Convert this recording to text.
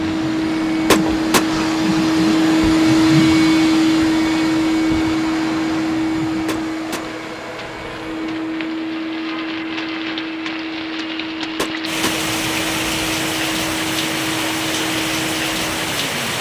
(no speech)